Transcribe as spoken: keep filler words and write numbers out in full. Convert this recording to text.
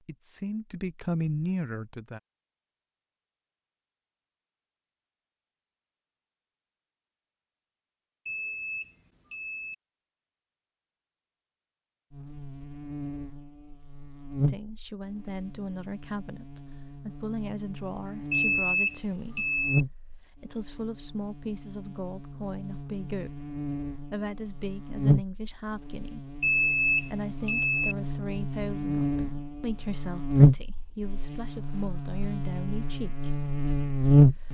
It seemed to be coming nearer to them. She went then to another cabinet, and pulling out a drawer, she brought it to me. It was full of small pieces of gold coin of Pegu, about as big as an English half-guinea, and I think there were three thousand of them. Make yourself pretty, you've a splash of mud on your downy cheek.